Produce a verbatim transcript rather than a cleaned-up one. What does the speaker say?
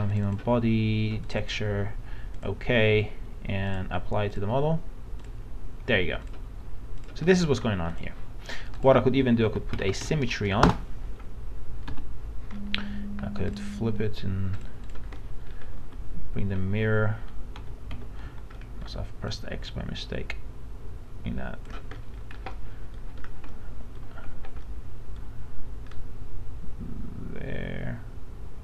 um, human body texture, okay, and apply to the model. There you go. So this is what's going on here. What I could even do, I could put a symmetry on. I could flip it and bring the mirror. Because I've pressed X by mistake in that. There.